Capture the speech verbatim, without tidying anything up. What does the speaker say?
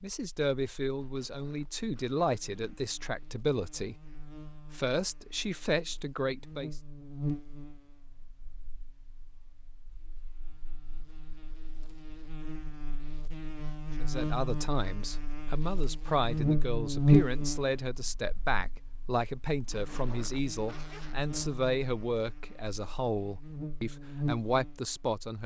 Missus Durbeyfield was only too delighted at this tractability. First she fetched a great basin as at other times. Her mother's pride in the girl's appearance led her to step back, like a painter from his easel, and survey her work as a whole, and wipe the spot on her